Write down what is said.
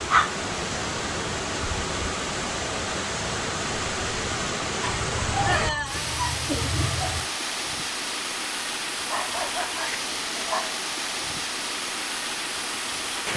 (no speech)